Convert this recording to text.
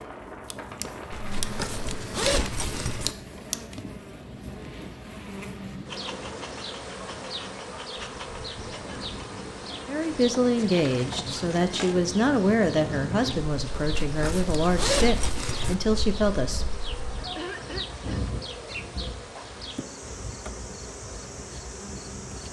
Very busily engaged, so that she was not aware that her husband was approaching her with a large stick until she felt us.